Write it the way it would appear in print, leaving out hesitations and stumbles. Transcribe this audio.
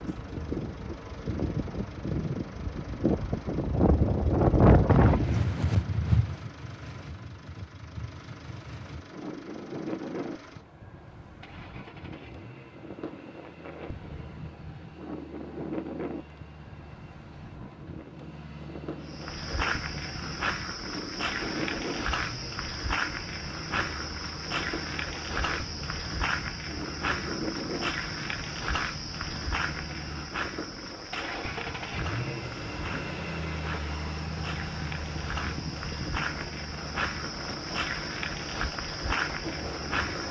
(no speech)